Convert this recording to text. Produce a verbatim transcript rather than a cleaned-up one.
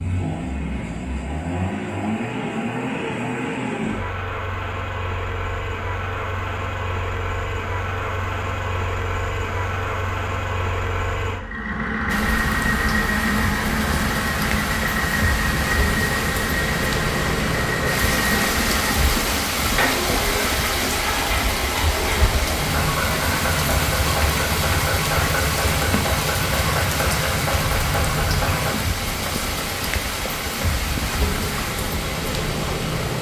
(no speech)